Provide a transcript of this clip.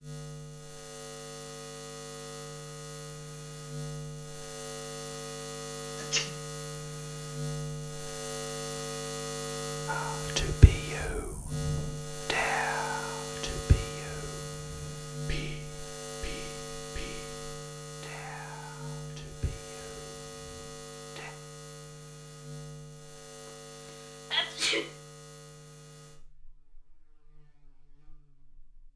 To be you, dare to be you, be, dare to be you, dare.